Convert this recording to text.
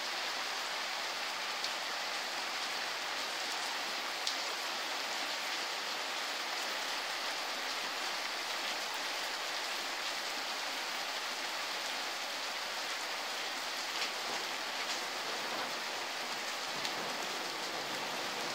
(no speech)